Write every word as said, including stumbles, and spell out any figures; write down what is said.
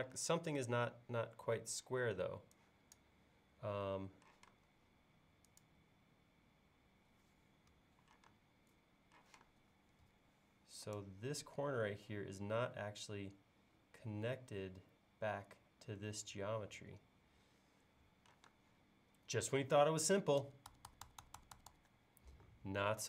Something is not, not quite square though. Um, so this corner right here is not actually connected back to this geometry. Just when you thought it was simple, not so